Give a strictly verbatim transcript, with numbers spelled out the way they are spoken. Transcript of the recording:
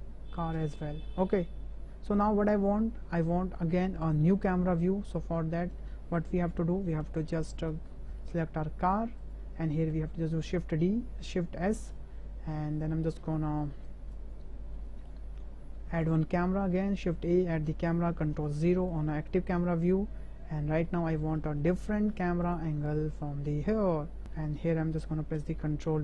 car as well. Okay, so now what I want, I want again a new camera view. So for that what we have to do, we have to just uh, select our car, and here we have to just do shift D, shift S, and then I'm just gonna add one camera again, shift A, add the camera, control zero on an active camera view, and right now I want a different camera angle from the here, and here I'm just gonna press the control